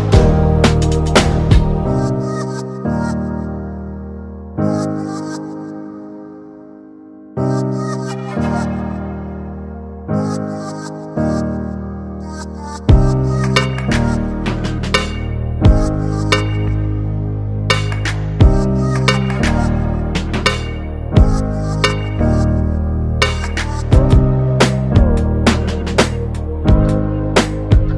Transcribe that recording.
(no speech)